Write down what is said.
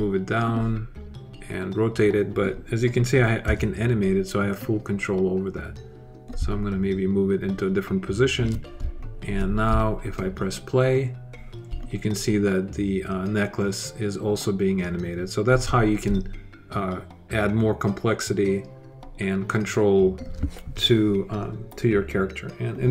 move it down and rotate it, but as you can see, I can animate it, so I have full control over that. So I'm going to maybe move it into a different position, and now if I press play, you can see that the necklace is also being animated. So that's how you can add more complexity and control to your character. And